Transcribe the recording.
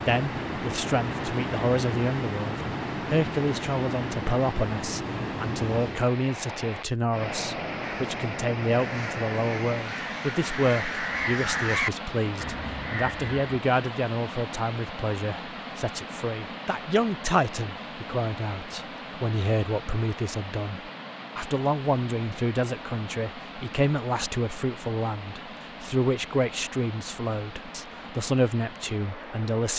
Then, with strength to meet the horrors of the underworld, Hercules travelled on to Peloponnes and to the Laconian city of Tynarus, which contained the opening to the lower world. With this work, Eurystheus was pleased, and after he had regarded the animal for a time with pleasure, set it free. "That young Titan!" he cried out, when he heard what Prometheus had done. After long wandering through desert country, he came at last to a fruitful land, through which great streams flowed. The son of Neptune and Ulysses